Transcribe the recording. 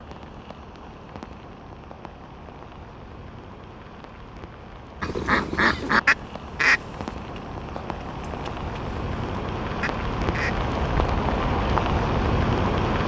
(no speech)